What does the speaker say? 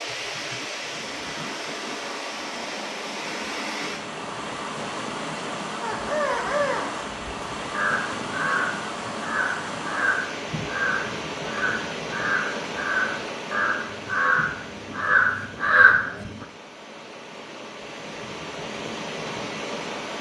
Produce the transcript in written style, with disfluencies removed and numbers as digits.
(no speech)